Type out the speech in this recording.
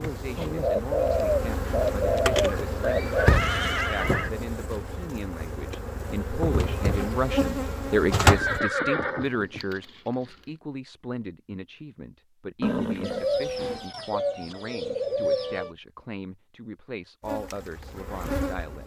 Civilization is enormously amplified by the fact that in the Bohemian language, in Polish and in Russian, there exist distinct literatures almost equally splendid in achievement, but equally insufficient in quantity and range to establish a claim to replace all other Slavonic dialects.